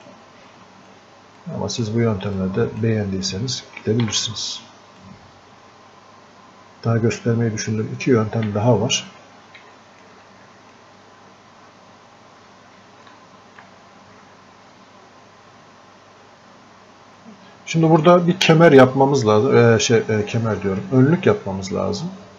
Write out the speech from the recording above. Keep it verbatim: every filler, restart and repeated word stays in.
Ama siz bu yöntemlerde beğendiyseniz gidebilirsiniz. Daha göstermeyi düşündüğüm iki yöntem daha var. Şimdi burada bir kemer yapmamız lazım. Ee, şey, e, kemer diyorum. Önlük yapmamız lazım.